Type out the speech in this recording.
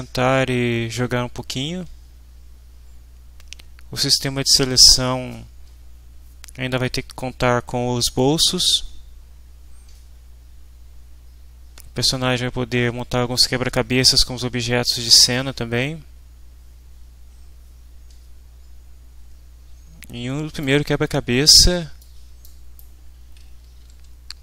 Sentar e jogar um pouquinho. O sistema de seleção ainda vai ter que contar com os bolsos. O personagem vai poder montar alguns quebra-cabeças com os objetos de cena também. E o primeiro quebra-cabeça